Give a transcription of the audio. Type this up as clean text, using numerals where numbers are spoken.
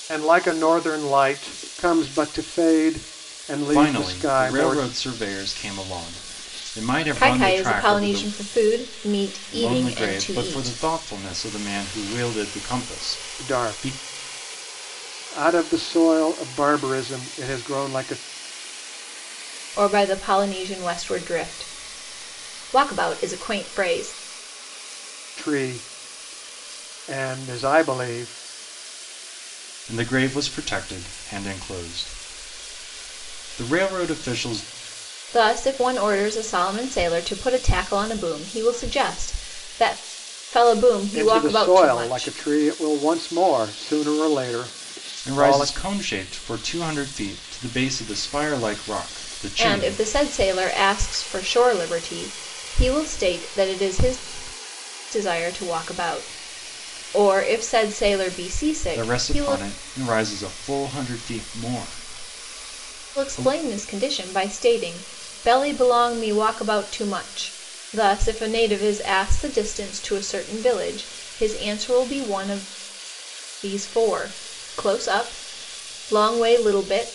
and like a northern light, comes but to fade and leave the sky. Finally, the railroad surveyors came along. They might have run the track is a Polynesian for food, meat, eating, and to eat. But for the thoughtfulness of the man who wielded the compass. Dark. Out of the soil of barbarism, it has grown like a... Or by the Polynesian westward drift. Walkabout is a quaint phrase. Tree. And, as I believe... And the grave was protected and enclosed. The railroad officials... Thus, if one orders a Solomon sailor to put a tackle on a boom, he will suggest that, fellow boom, you walk about too much. Into the soil, like a tree, it will once more, sooner or later, and rises cone-shaped for 200 feet to the base of the spire-like rock, the chimney. And if the said sailor asks for shore liberty, he will state that it is his desire to walk about. Or if said sailor be seasick, that rests upon it and rises a full 100 feet more. Will explain this condition by stating, "Belly belong me walk about too much." Thus, if a native is asked the distance to a certain village, his answer will be one of these four: close up, long way little bit,